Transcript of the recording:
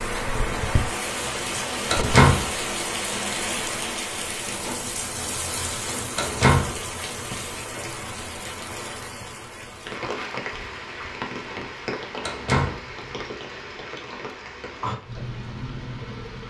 (no speech)